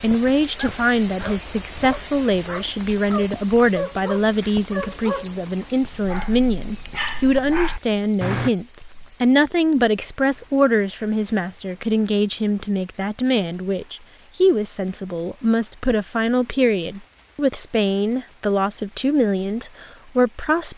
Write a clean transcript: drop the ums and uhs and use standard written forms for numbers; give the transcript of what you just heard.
Enraged to find that his successful labors should be rendered abortive by the levities and caprices of an insolent minion, he would understand no hints, and nothing but express orders from his master could engage him to make that demand which, he was sensible, must put a final period. With Spain, the loss of 2 millions, or prospect